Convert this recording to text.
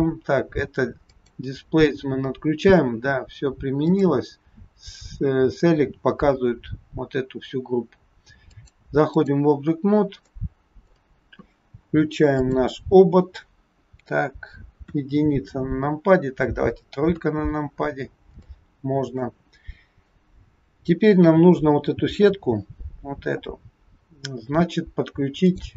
Так, это displays мы отключаем, да, все применилось. Select показывает вот эту всю группу. Заходим в Object Mode, включаем наш обод. Так, единица на нампаде, так давайте тройка на нампаде можно. Теперь нам нужно вот эту сетку, вот эту, значит, подключить